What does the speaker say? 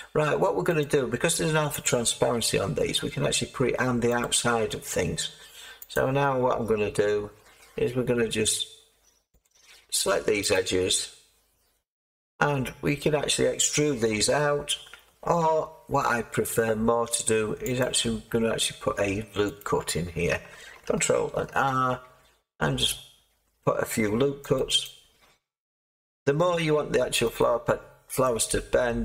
Right, what we're going to do, because there's an alpha transparency on these, we can actually pre-amp the outside of things. So now what I'm going to do is we're going to just select these edges, and we can actually extrude these out, or what I prefer more to do is actually going to put a loop cut in here. Control and R, and just put a few loop cuts. The more you want the actual flowers to bend,